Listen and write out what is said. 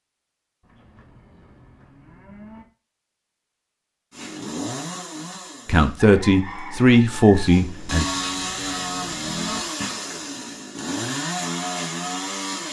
Count 30, 3, 40, and